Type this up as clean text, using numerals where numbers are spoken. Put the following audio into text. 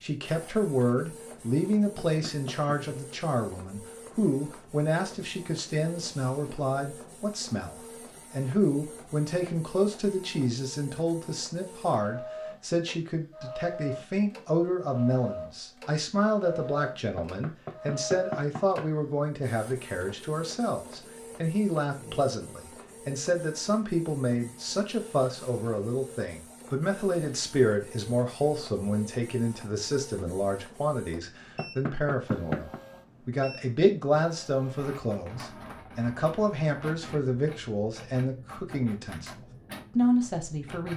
She kept her word, leaving the place in charge of the charwoman, who, when asked if she could stand the smell, replied, "What smell?" and who, when taken close to the cheeses and told to sniff hard, said she could detect a faint odor of melons. I smiled at the black gentleman and said I thought we were going to have the carriage to ourselves, and he laughed pleasantly and said that some people made such a fuss over a little thing. But methylated spirit is more wholesome when taken into the system in large quantities than paraffin oil. We got a big Gladstone for the clothes, and a couple of hampers for the victuals and the cooking utensils. No necessity for